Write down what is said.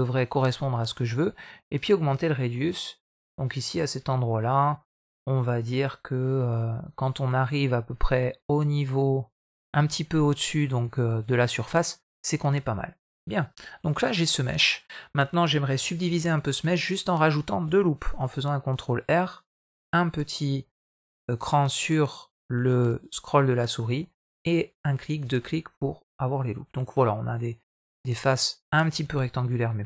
devrait correspondre à ce que je veux, et puis augmenter le radius. Donc ici à cet endroit-là, on va dire que quand on arrive à peu près au niveau un petit peu au-dessus donc de la surface, c'est qu'on est pas mal. Bien, donc là j'ai ce mesh. Maintenant j'aimerais subdiviser un peu ce mesh juste en rajoutant 2 loops, en faisant un CTRL R, un petit cran sur le scroll de la souris, et un clic, 2 clics pour avoir les loops. Donc voilà, on a des faces un petit peu rectangulaires mais